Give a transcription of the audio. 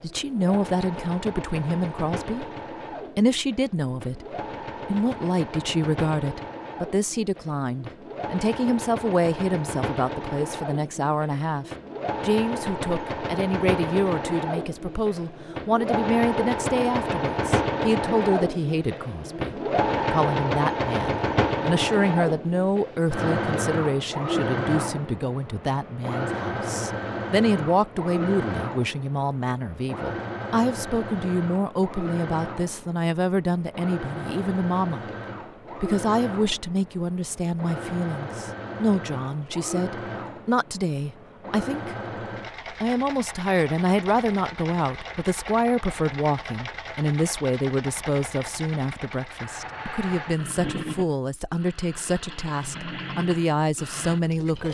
Did she know of that encounter between him and Crosby? And if she did know of it, in what light did she regard it? But this he declined, and taking himself away, hid himself about the place for the next hour and a half. James, who took at any rate a year or two to make his proposal, wanted to be married the next day afterwards. He had told her that he hated Crosby, calling him that man, and assuring her that no earthly consideration should induce him to go into that man's house. Then he had walked away moodily, wishing him all manner of evil. I have spoken to you more openly about this than I have ever done to anybody, even to Mama, because I have wished to make you understand my feelings. No, John, she said, not today. I think I am almost tired, and I had rather not go out. But the squire preferred walking, and in this way they were disposed of soon after breakfast. How could he have been such a fool as to undertake such a task under the eyes of so many lookers